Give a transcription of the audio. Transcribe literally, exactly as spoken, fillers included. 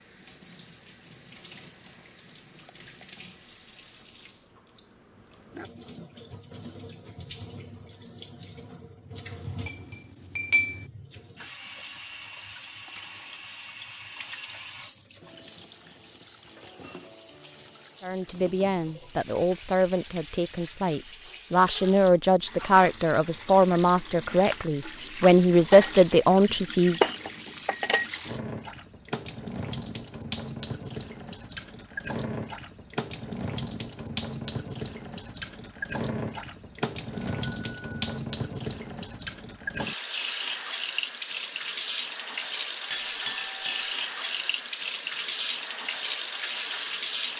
Turned to Bibiane that the old servant had taken flight, Lacheneur judged the character of his former master correctly when he resisted the entreaties